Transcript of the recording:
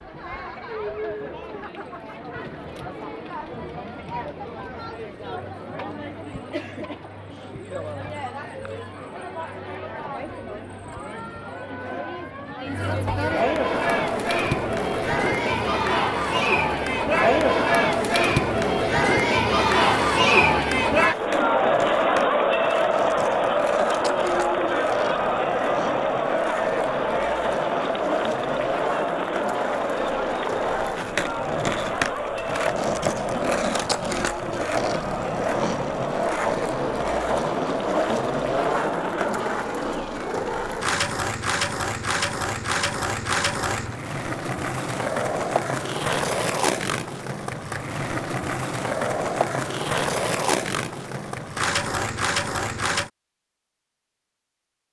(no speech)